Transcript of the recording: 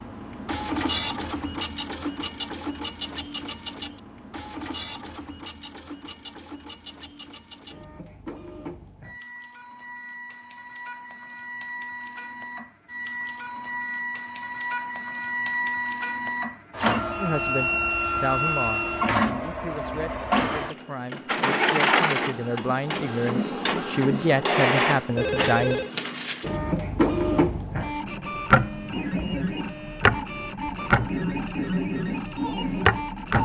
Husband, tell him all. If he was wrecked with the crime which she had committed in her blind ignorance, she would yet have the happiness of dying.